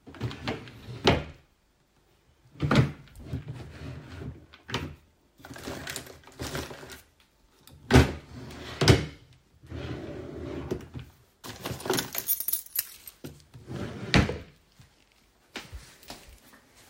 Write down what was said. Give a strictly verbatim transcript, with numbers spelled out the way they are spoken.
(no speech)